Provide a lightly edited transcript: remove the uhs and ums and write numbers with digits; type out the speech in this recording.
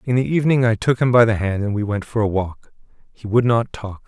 In the evening I took him by the hand and we went for a walk. He would not talk.